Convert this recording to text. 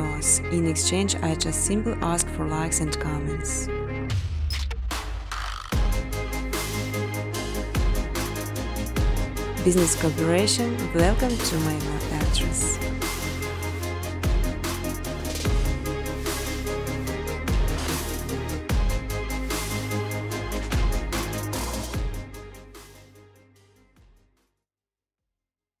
In exchange, I just simply ask for likes and comments. Business cooperation, welcome to my email address.